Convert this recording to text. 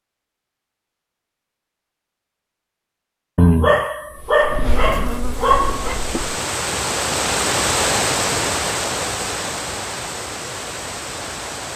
(no speech)